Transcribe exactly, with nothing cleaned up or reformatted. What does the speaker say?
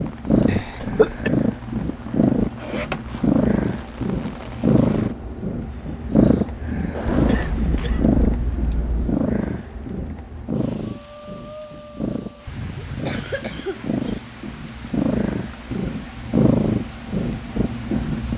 (no speech)